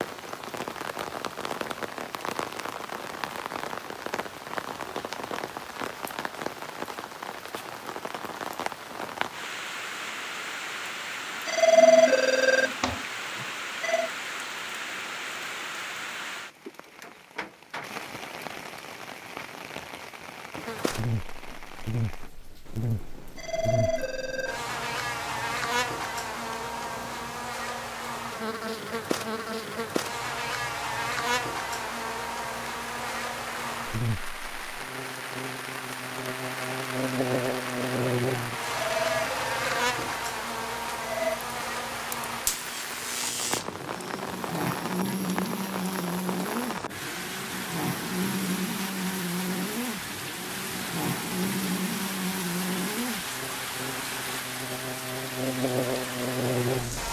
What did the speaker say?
(no speech)